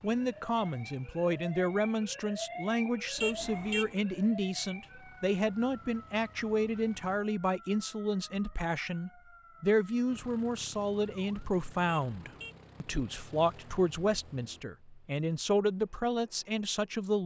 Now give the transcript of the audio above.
When the commons employed in their remonstrance language so severe and indecent, they had not been actuated entirely by insolence and passion; their views were more solid and profound. Multitudes flocked towards Westminster, and insulted the prelates and such of the